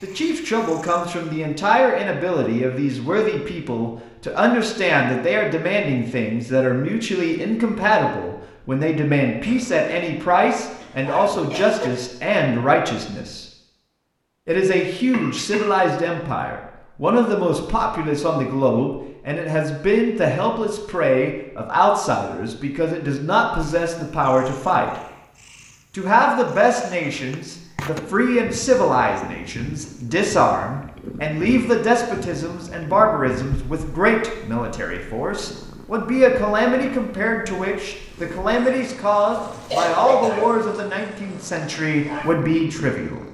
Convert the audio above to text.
The chief trouble comes from the entire inability of these worthy people to understand that they are demanding things that are mutually incompatible when they demand peace at any price and also justice and righteousness. It is a huge civilized empire, one of the most populous on the globe, and it has been the helpless prey of outsiders because it does not possess the power to fight. To have the best nations, the free and civilized nations, disarm and leave the despotisms and barbarisms with great military force would be a calamity compared to which the calamities caused by all the wars of the 19th century would be trivial.